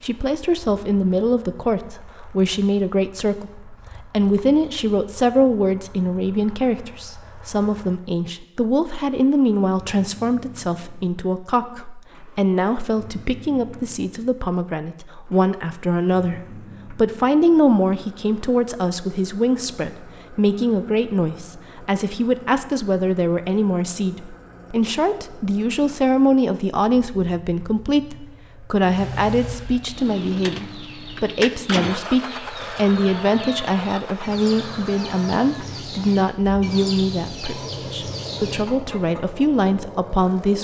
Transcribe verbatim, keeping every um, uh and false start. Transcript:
She placed herself in the middle of the court, where she made a great circle, and within it she wrote several words in Arabian characters, some of them ancient. The wolf had in the meanwhile transformed itself into a cock, and now fell to picking up the seeds of the pomegranate one after another. But finding no more, he came towards us with his wings spread, making a great noise, as if he would ask us whether there were any more seed. In short, the usual ceremony of the audience would have been complete, could I have added speech to my behavior. But apes never speak, and the advantage I had of having been a man did not now yield me that privilege. The trouble to write a few lines upon this